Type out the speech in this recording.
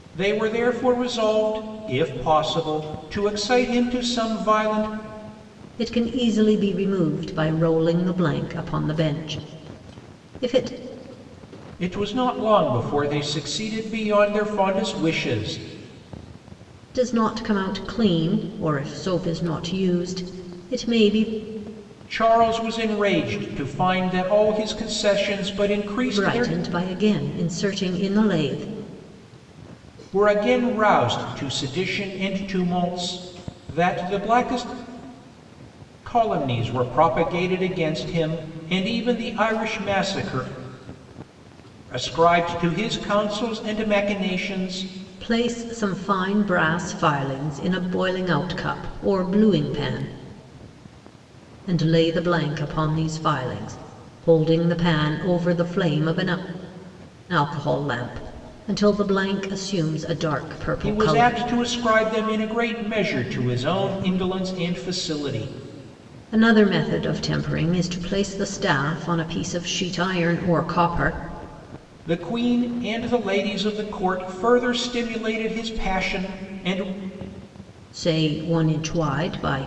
They were therefore resolved, if possible, to excite him to some violent... It can easily be removed by rolling the blank upon the bench. It was not long before they succeeded beyond their fondest wishes. Does not come out clean, or if soap is not used, it may be... Charles was enraged to find that all his concessions but increased brightened by again inserting in the lathe, were again roused to sedition and tumults, that the blackest calumnies were propagated against him, and even the Irish massacre, ascribed to his counsels and machinations. Place some fine brass filings in a boiling out cup or bluing pan, and lay the blank upon these filings, holding the pan over the flame of an alcohol lamp, until the blank assumes a dark purple color. He was apt to ascribe them in a great measure to his own indolence and facility. Another method of tempering is to place the staff on a piece of sheet iron or copper. The Queen and the ladies of the court further stimulated his passion, and, say 1 inch wide by